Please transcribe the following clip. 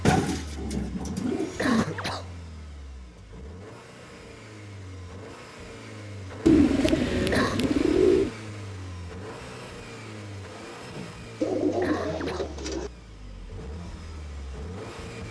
(no speech)